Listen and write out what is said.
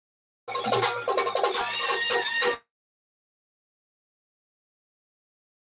(no speech)